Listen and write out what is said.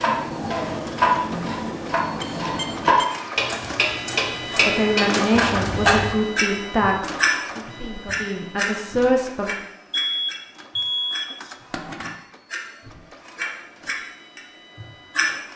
But her imagination was a good bit taxed to think of him as a source of